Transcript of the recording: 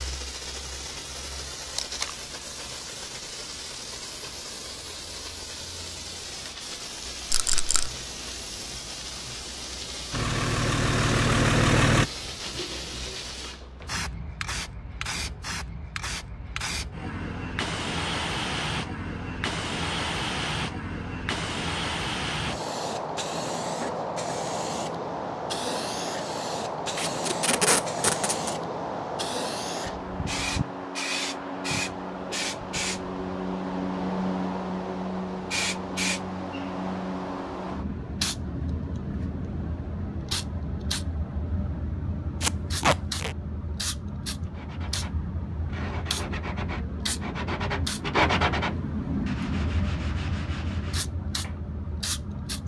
(no speech)